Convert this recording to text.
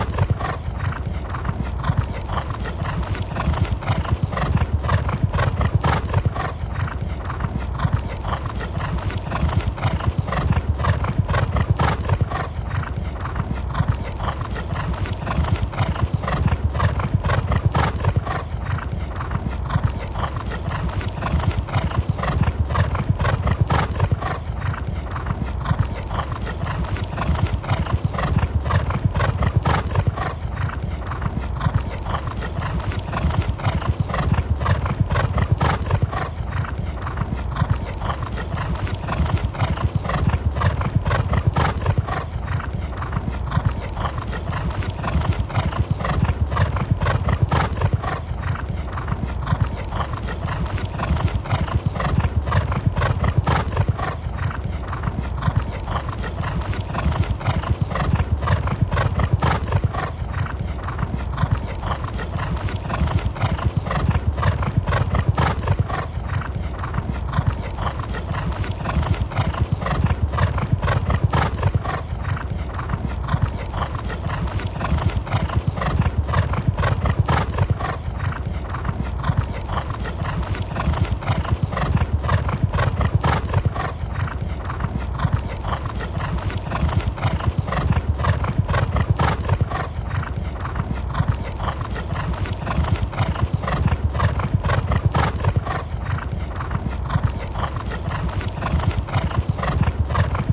(no speech)